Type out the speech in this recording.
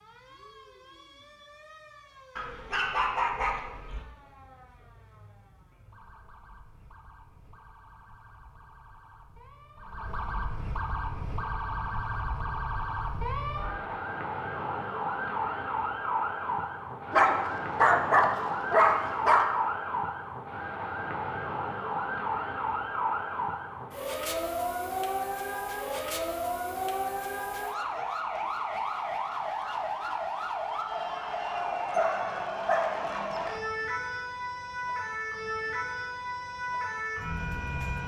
(no speech)